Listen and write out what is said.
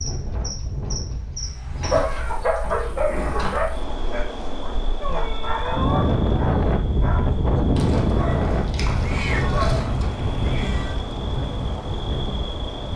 (no speech)